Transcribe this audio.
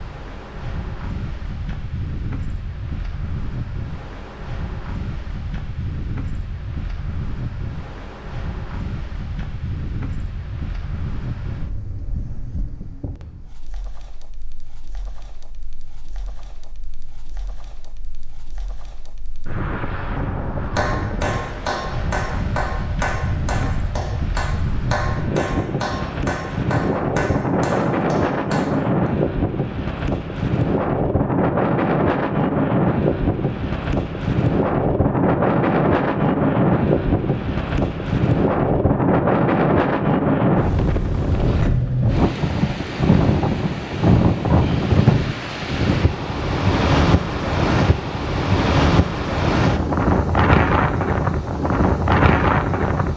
(no speech)